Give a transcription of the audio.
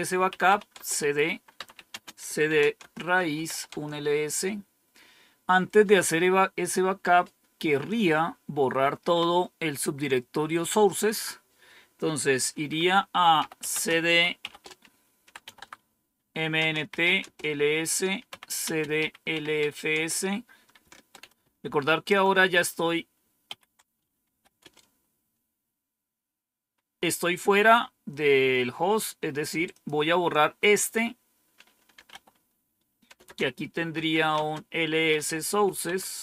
ls backup cd raíz 1ls. Antes de hacer ese backup querría borrar todo el subdirectorio sources. Entonces iría a cd mnt ls cd lfs. Recordar que ahora ya estoy fuera del host, es decir, voy a borrar este, que aquí tendría un ls sources